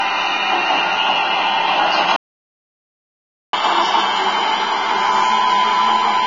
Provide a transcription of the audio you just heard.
(no speech)